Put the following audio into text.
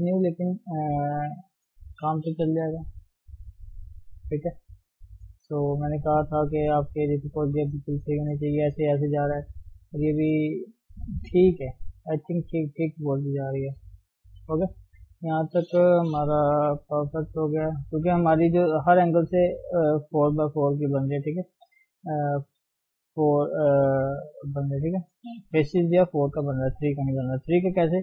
नहीं, लेकिन काम तो चल जाएगा। ठीक है, तो मैंने कहा था कि आपके रिपोजिटरी बिल्कुल सही होनी चाहिए, ऐसे जा रहा है और ये भी ठीक है, आई थिंक ठीक बोली जा रही है। ओके, यहाँ तक हमारा परफेक्ट हो गया, क्योंकि हमारी जो हर एंगल से 4x4 की बन रही है। ठीक है, 4 बन रहे, ठीक है, फेसिस या 4 का बन रहा है, 3 का नहीं बन रहा। 3 का कैसे,